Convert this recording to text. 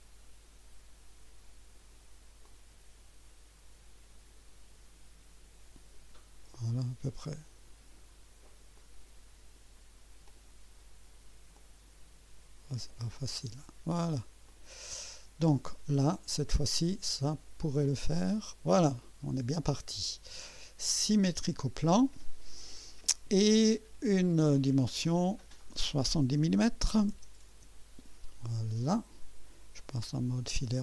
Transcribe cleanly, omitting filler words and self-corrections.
Voilà, à peu près. Ah, c'est pas facile. Voilà. Donc là, cette fois-ci, ça pourrait le faire. Voilà, on est bien parti. Symétrique au plan et une dimension 70 mm. Voilà. Je passe en mode filaire.